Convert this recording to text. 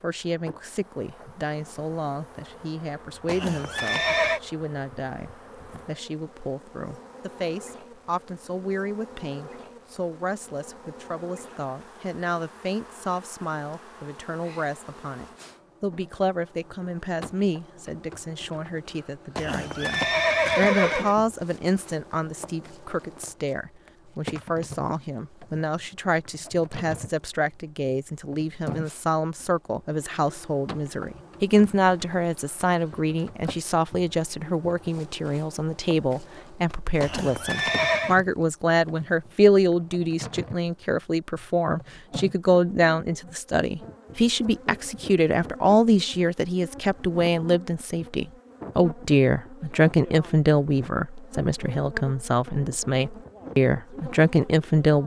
for she had been sickly, dying so long that he had persuaded himself she would not die, that she would pull through. The face, often so weary with pain, so restless with troublous thought, had now the faint, soft smile of eternal rest upon it. "They'll be clever if they come in past me," said Dixon, showing her teeth at the bare idea. There had been a pause of an instant on the steep, crooked stair when she first saw him, but now she tried to steal past his abstracted gaze and to leave him in the solemn circle of his household misery. Higgins nodded to her as a sign of greeting, and she softly adjusted her working materials on the table and prepared to listen. Margaret was glad when her filial duties gently and carefully performed, she could go down into the study. If he should be executed after all these years that he has kept away and lived in safety. "Oh dear, a drunken infidel weaver," said Mr. Hill to himself in dismay. "Dear, a drunken infidel